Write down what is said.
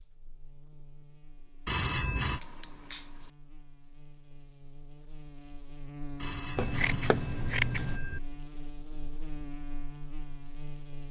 (no speech)